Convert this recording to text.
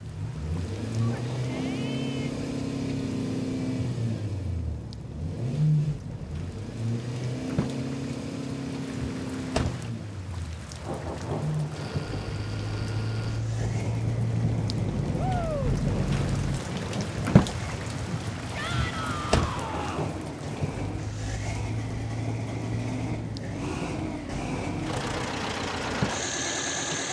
(no speech)